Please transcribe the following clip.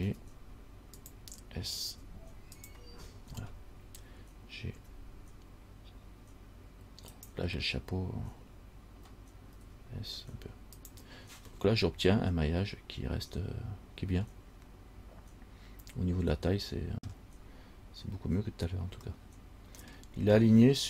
GS. Voilà. G. Là j'ai le chapeau S un peu. Donc là j'obtiens un maillage qui reste qui est bien. Au niveau de la taille c'est beaucoup mieux que tout à l'heure en tout cas. Il est aligné